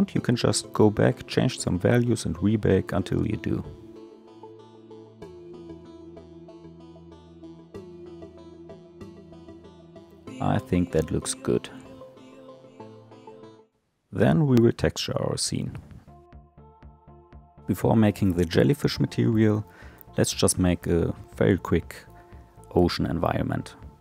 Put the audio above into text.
You can just go back, change some values and rebake until you do. I think that looks good. Then we will texture our scene. Before making the jellyfish material, let's just make a very quick ocean environment.